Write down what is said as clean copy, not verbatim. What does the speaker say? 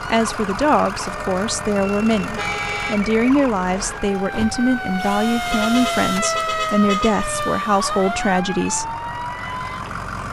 As for the dogs, of course, there were many, and during their lives they were intimate and valued family friends, and their deaths were household tragedies.